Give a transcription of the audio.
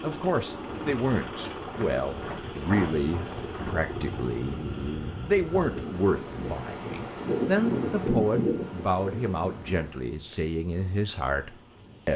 Of course, they weren't, well, really, practically, they weren't worth buying. Then the poet bowed him out gently, saying in his heart,